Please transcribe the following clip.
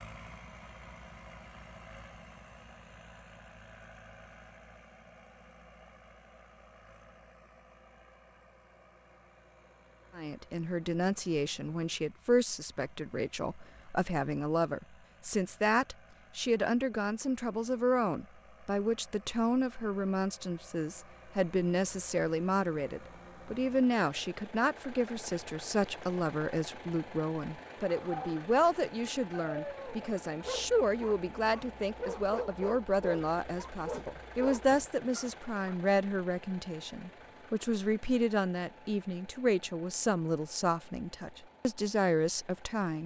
In her denunciation when she had first suspected Rachel of having a lover. Since that, she had undergone some troubles of her own, by which the tone of her remonstrances had been necessarily moderated, but even now she could not forgive her sister such a lover as Luke Rowan. "But it would be well that you should learn, because I'm sure you will be glad to think as well of your brother-in-law as possible." It was thus that Mrs. Prime read her recantation, which was repeated on that evening to Rachel with some little softening touch. She was desirous of tying